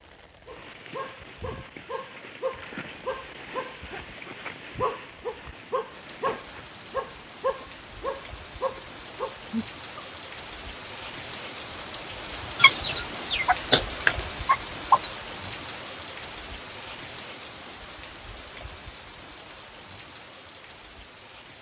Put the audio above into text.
(no speech)